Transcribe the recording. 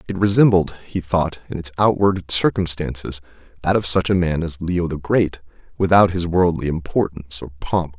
It resembled, he thought, in its outward circumstances, that of such a man as Leo the Great, without his worldly importance or pomp.